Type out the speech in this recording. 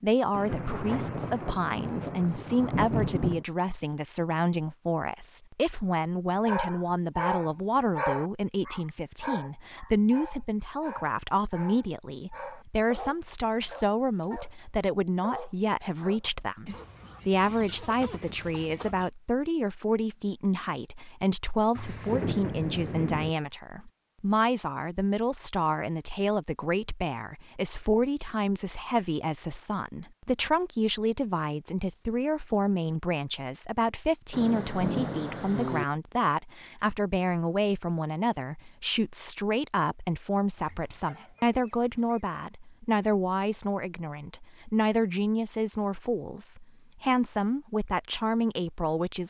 They are the priests of pines and seem ever to be addressing the surrounding forest. If when Wellington won the Battle of Waterloo in 1815, the news had been telegraphed off immediately, there are some stars so remote that it would not yet have reached them. The average size of the tree is about 30 or 40 feet in height and 12 to 14 inches in diameter. Mizar, the middle star in the tail of the Great Bear, is 40 times as heavy as the Sun. The trunk usually divides into 3 or 4 main branches about 15 or 20 feet from the ground that, after bearing away from one another, shoot straight up and form separate summits. Neither good nor bad, neither wise nor ignorant, neither geniuses nor fools. Handsome, with that charming April which is